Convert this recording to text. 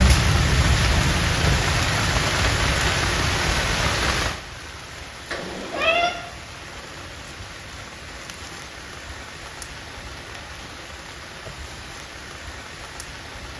(no speech)